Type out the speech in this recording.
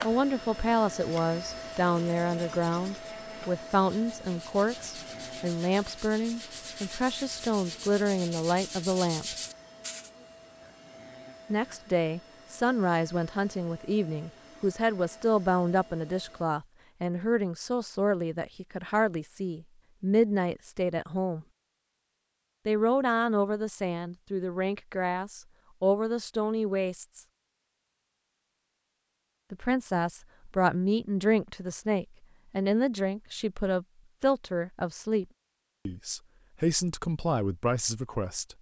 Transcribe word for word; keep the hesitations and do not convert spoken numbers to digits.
A wonderful palace it was, down there underground, with fountains and courts, and lamps burning, and precious stones glittering in the light of the lamps. Next day Sunrise went hunting with Evening, whose head was still bound up in a dishcloth, and hurting so sorely that he could hardly see. Midnight stayed at home. They rode on over the sand, through the rank grass, over the stony wastes. The princess brought meat and drink to the snake, and in the drink she put a philtre of sleep. Hasten to comply with Bryce's request.